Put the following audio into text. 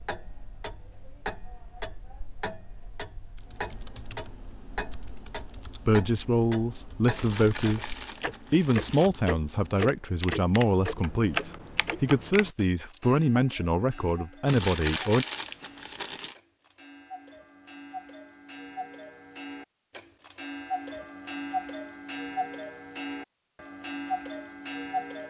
Burgess rolls, lists of voters. Even small towns have directories which are more or less complete. He could search these for any mention or record of anybody or